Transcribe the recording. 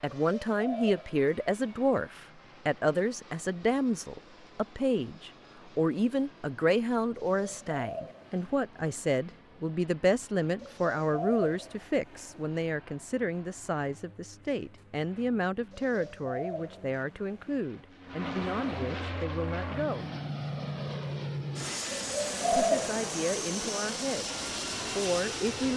At one time he appeared as a dwarf, at others as a damsel, a page, or even a greyhound or a stag. And what, I said, will be the best limit for our rulers to fix when they are considering the size of the state and the amount of territory which they are to include, and beyond which they will not go? Put this idea into our heads, or if we